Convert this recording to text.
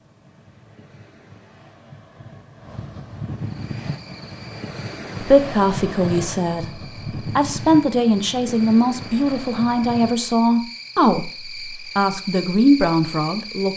Big Coffee Cookie said, "I've spent the day in chasing the most beautiful hind I ever saw." "Oh?" asked the Green Brown Frog, looking